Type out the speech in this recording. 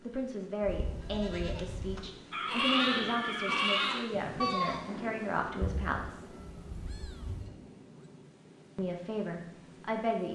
The prince was very angry at this speech and commanded his officers to make Celia a prisoner and carry her off to his palace. Do me a favor. I beg that